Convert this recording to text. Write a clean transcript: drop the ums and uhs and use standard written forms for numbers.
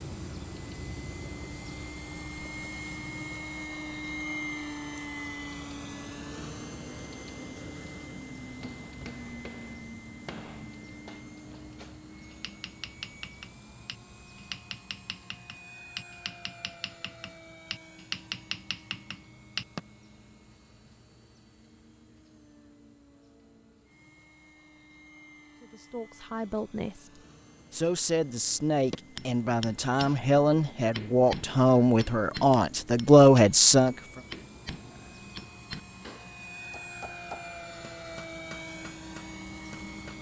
The stork's high-built nest. So said the snake, and by the time Helen had walked home with her aunt, the glow had sunk from...